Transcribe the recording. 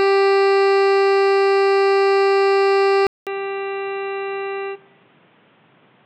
(no speech)